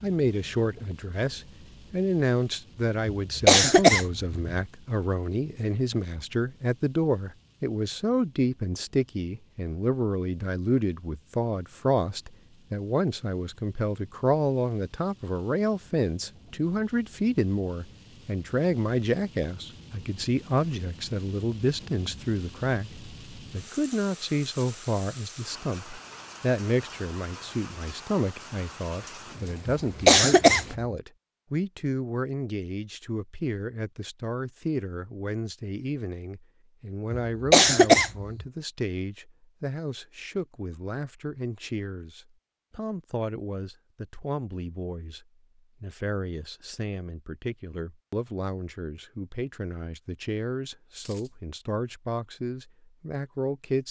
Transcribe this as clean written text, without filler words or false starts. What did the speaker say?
I made a short address and announced that I would sell photos of Mac Aroni and his master at the door. It was so deep and sticky and liberally diluted with thawed frost that once I was compelled to crawl along the top of a rail fence 200 feet and more and drag my jackass. I could see objects at a little distance through the crack, but could not see so far as the stump. That mixture might suit my stomach, I thought, but it doesn't delight my palate. We two were engaged to appear at the Star Theater Wednesday evening, and when I rode out onto the stage, the house shook with laughter and cheers. Tom thought it was the Twombly boys, Nefarious Sam in particular, of loungers who patronized the chairs, soap and starch boxes, mackerel kits,